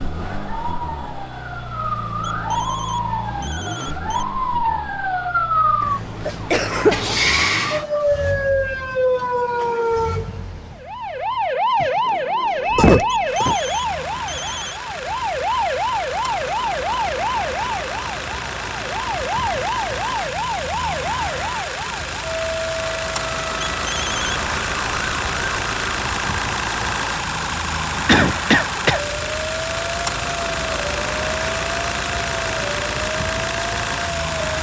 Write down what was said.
(no speech)